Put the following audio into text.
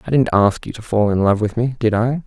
I didn't ask you to fall in love with me, did I?